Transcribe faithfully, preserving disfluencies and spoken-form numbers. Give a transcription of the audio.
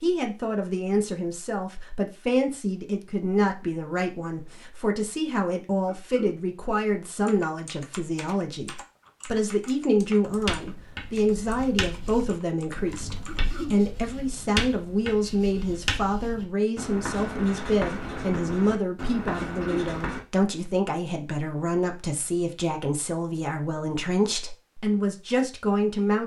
He had thought of the answer himself, but fancied it could not be the right one, for to see how it all fitted required some knowledge of physiology. But as the evening drew on, the anxiety of both of them increased, and every sound of wheels made his father raise himself in his bed and his mother peep out of the window. "Don't you think I had better run up to see if Jack and Sylvia are well entrenched?" and was just going to mount